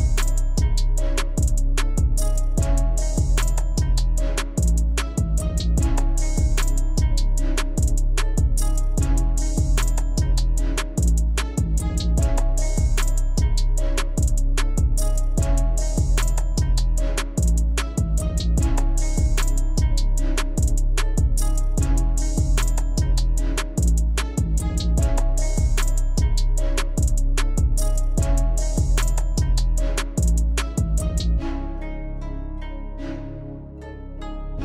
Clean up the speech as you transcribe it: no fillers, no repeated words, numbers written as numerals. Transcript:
(no speech)